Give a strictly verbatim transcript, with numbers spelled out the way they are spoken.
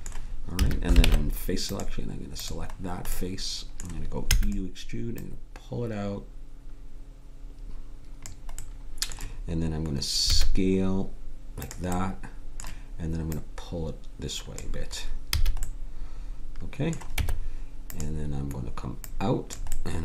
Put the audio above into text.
All right, and then in face selection, I'm going to select that face. I'm going to go E to extrude. I'm going to pull it out. And then I'm going to scale like that. And then I'm going to pull it this way a bit. Okay. And then I'm going to come out. And